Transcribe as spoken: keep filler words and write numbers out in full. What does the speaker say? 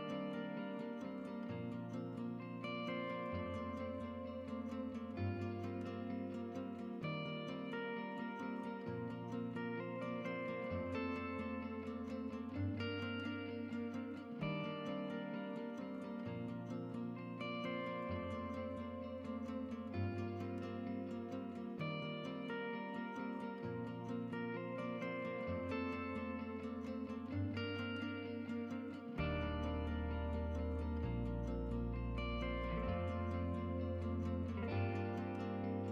(no speech)